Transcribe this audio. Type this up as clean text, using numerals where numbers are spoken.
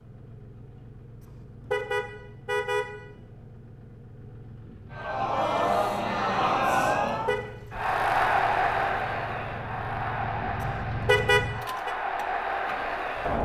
(no speech)